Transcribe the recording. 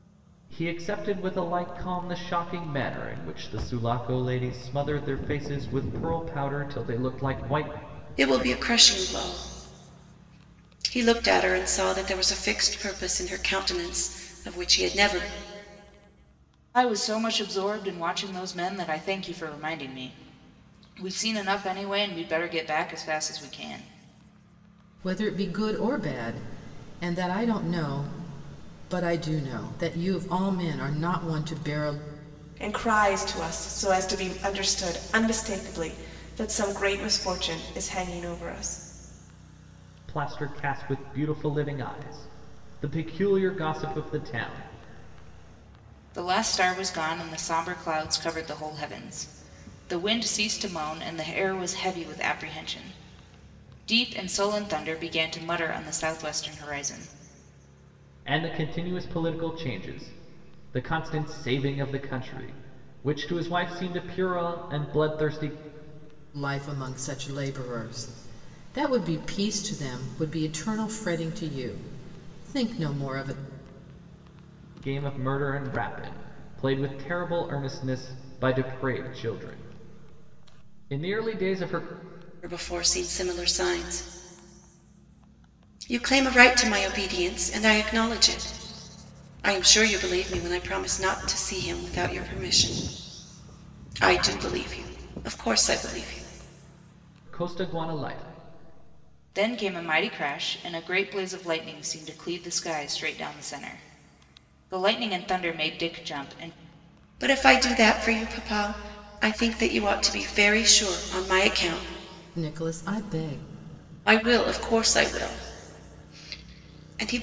He accepted with a light calm the shocking manner in which the Sulaco ladies smothered their faces with pearl powder till they looked like white. It will be a crushing blow. He looked at her and saw that there was a fixed purpose in her countenance of which he had never... I was so much absorbed in watching those men that I thank you for reminding me. We've seen enough anyway, and we'd better get back as fast as we can. Whether it be good or bad, and that I don't know, but I do know that you of all men are not one to bear a... And cries to us so as to be understood unmistakably that some great misfortune is hanging over us. Plaster cast with beautiful living eyes, the peculiar gossip of the town. The last star was gone, and the somber clouds covered the whole heavens. The wind ceased to moan, and the air was heavy with apprehension. Deep and sullen thunder began to mutter on the southwestern horizon. And the continuous political changes, the constant saving of the country, which to his wife seemed a puerile and bloodthirsty life among such laborers. That would be peace to them, would be eternal fretting to you. Think no more of it. Game of murder and rapine, played with terrible earnestness by depraved children. In the early days of her... before seen similar signs. You claim a right to my obedience, and I acknowledge it. I am sure you believe me when I promise not to see him without your permission. I do believe you. Of course I believe you. Costaguana light. Then came a mighty crash, and a great blaze of lightning seemed to cleave the sky straight down the center. The lightning and thunder made Dick jump, and... But if I do that for you, Papa, I think that you ought to be very sure on my account. Nicholas, I beg. I will, of course I will.